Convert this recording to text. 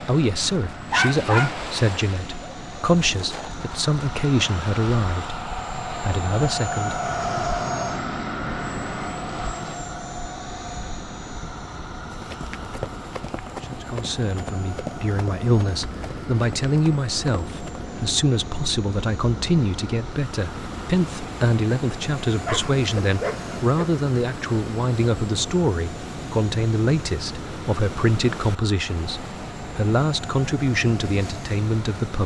"Oh yes, sir, she's at home," said Jeanette, conscious that some occasion had arrived, and in another second concern for me during my illness than by telling you myself as soon as possible that I continue to get better. 10th and 11th chapters of Persuasion, then, rather than the actual winding up of the story, contain the latest of her printed compositions, her last contribution to the entertainment of the public.